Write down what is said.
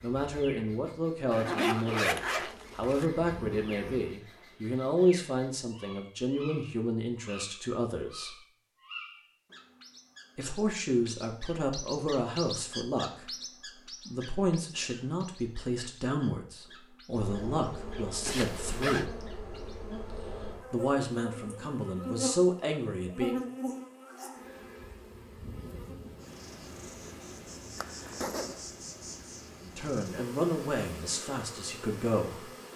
no matter in what locality you may live. However backward it may be, you can always find something of genuine human interest to others. If horseshoes are put up over a house for luck, the points should not be placed downwards, or the luck will slip through. The wise man from Cumberland was so angry at being... turned and run away as fast as he could go.